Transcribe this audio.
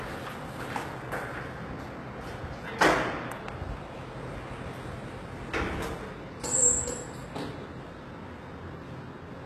(no speech)